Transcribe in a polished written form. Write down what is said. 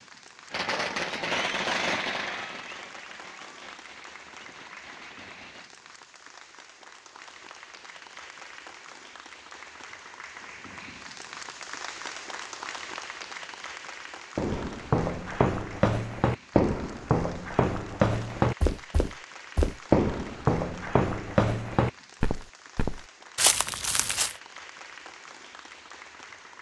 (no speech)